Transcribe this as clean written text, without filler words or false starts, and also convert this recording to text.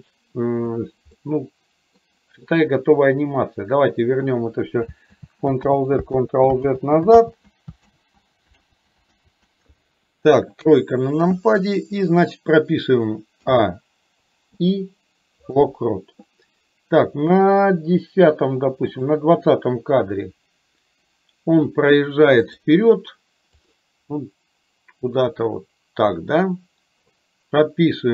ну, шестая готовая анимация. Давайте вернем это все Ctrl-Z назад. Так, тройка на нампаде. И, значит, прописываем А и локрот. Так, на 10-м, допустим, на 20-м кадре он проезжает вперед. Куда-то вот так, да? Прописываем